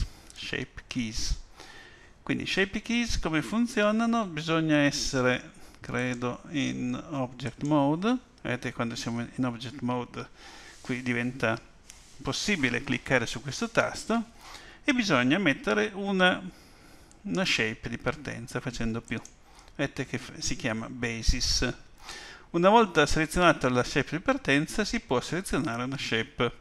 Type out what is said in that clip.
shape keys. Quindi shape keys come funzionano? Bisogna essere, credo, in object mode. Vedete, quando siamo in object mode qui diventa possibile cliccare su questo tasto e bisogna mettere una shape di partenza facendo più. Vedete che si chiama basis. Una volta selezionata la shape di partenza si può selezionare una shape